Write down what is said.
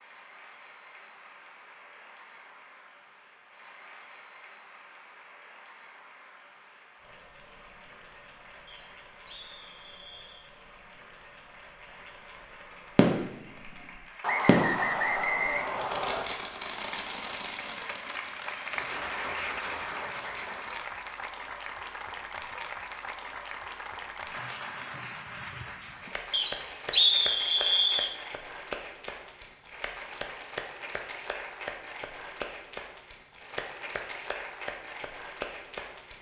(no speech)